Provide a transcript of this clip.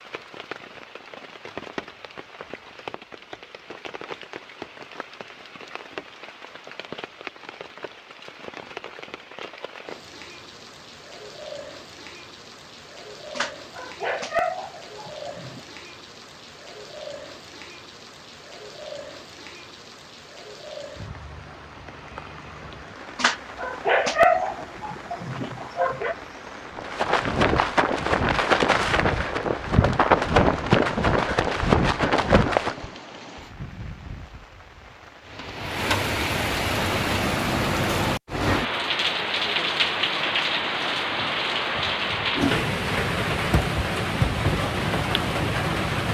(no speech)